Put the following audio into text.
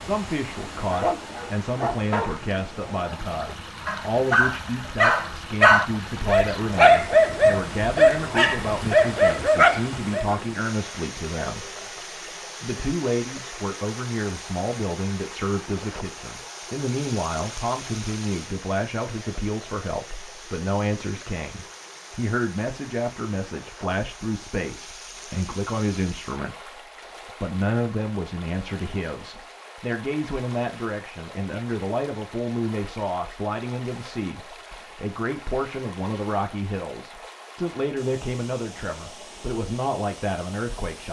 Some fish were caught, and some clams were cast up by the tide, all of which eked out scanty food supply that remained. They were gathered in a group about Mr. James, who seemed to be talking earnestly to them. The two ladies were over near the small building that served as the kitchen. In the meanwhile, Tom continued to flash out his appeals for help, but no answers came. He heard message after message flash through space and click on his instrument, but none of them was in answer to his. Their gaze went in that direction, and under the light of a full moon they saw, sliding into the sea, a great portion of one of the rocky hills. Later there came another tremor, but it was not like that of an earthquake shock.